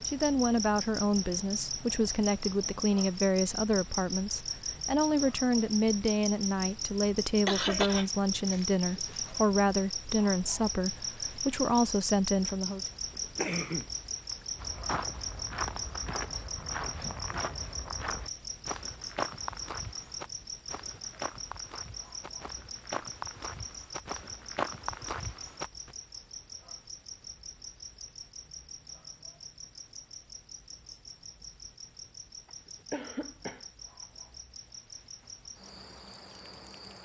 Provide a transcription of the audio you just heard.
She then went about her own business, which was connected with the cleaning of various other apartments, and only returned at midday and at night to lay the table for Berwin's luncheon and dinner, or rather, dinner and supper, which were also sent in from the hotel.